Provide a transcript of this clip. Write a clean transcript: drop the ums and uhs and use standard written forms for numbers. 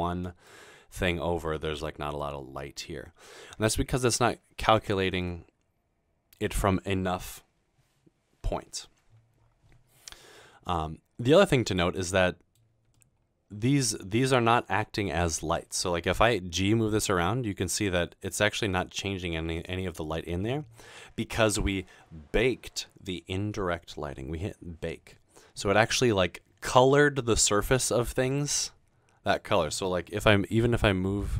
one thing over, there's like not a lot of light here. And that's because it's not calculating it from enough points. The other thing to note is that these are not acting as lights. So like if I G move this around, you can see that it's actually not changing any of the light in there because we baked the indirect lighting. We hit bake. So it actually like colored the surface of things that color. So like even if I move